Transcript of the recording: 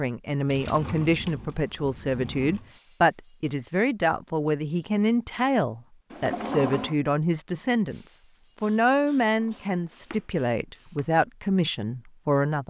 enemy on condition of perpetual servitude, but it is very doubtful whether he can entail that servitude on his descendants. For no man can stipulate without commission for another.